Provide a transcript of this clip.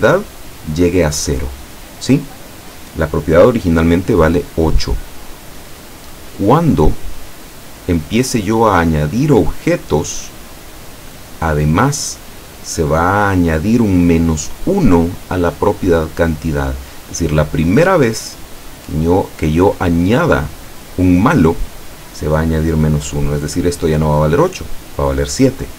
llegue a 0, ¿sí? La propiedad originalmente vale 8. Cuando empiece yo a añadir objetos, además se va a añadir un -1 a la propiedad cantidad. Es decir, la primera vez que yo añada un malo, se va a añadir -1. Es decir, esto ya no va a valer 8, va a valer 7.